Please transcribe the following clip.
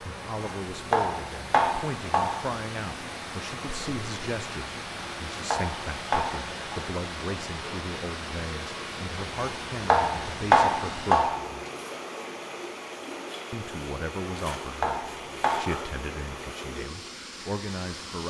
Oliver was forward again, pointing and crying out, for she could see his gestures, and she sank back quickly, the blood racing through her old veins, and her heart pounding at the base of her throat. To whatever was offered her, she attended an itching game, organized for